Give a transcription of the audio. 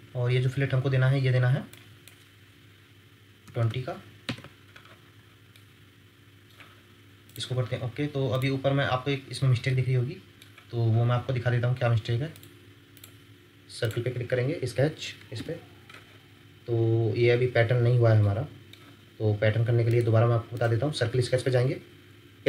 और ये जो फिलेट हमको देना है ये देना है 20 का। इसको करते हैं ओके। तो अभी ऊपर में आपको एक इसमें मिस्टेक दिख रही होगी, तो वो मैं आपको दिखा देता हूँ क्या मिस्टेक है। सर्कल पे क्लिक करेंगे, स्केच इस पर, तो ये अभी पैटर्न नहीं हुआ है हमारा। तो पैटर्न करने के लिए दोबारा मैं आपको बता देता हूँ। सर्कल स्केच पे जाएंगे,